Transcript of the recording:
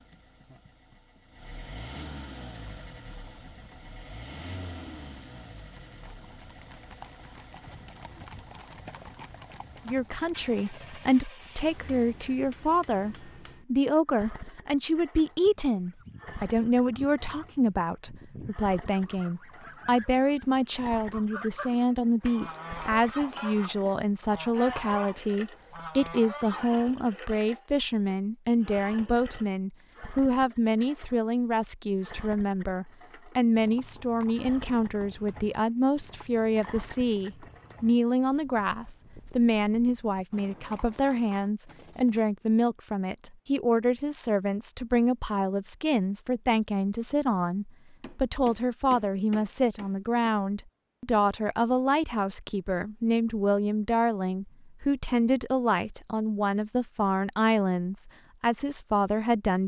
your country, and take her to your father, the ogre, and she would be eaten." "I don't know what you are talking about," replied Thankane. "I buried my child under the sand on the beach. As is usual in such a locality, it is the home of brave fishermen and daring boatmen, who have many thrilling rescues to remember, and many stormy encounters with the utmost fury of the sea." Kneeling on the grass, the man and his wife made a cup of their hands and drank the milk from it. He ordered his servants to bring a pile of skins for Thankane to sit on, but told her father he must sit on the ground. Daughter of a lighthouse keeper named William Darling, who tended a light on one of the Farne Islands, as his father had done